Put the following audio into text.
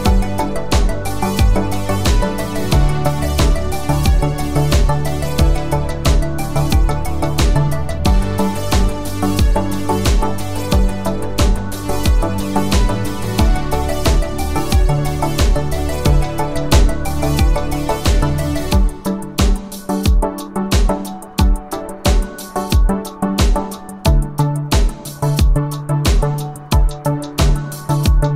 (no speech)